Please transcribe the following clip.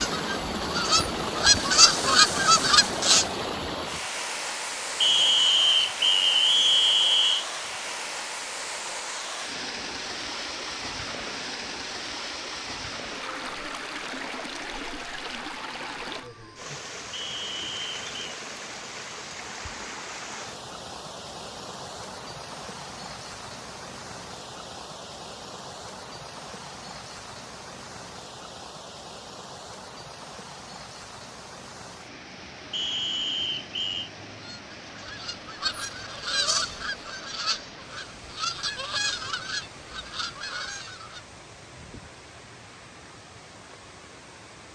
(no speech)